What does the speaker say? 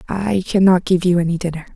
I cannot give you any dinner.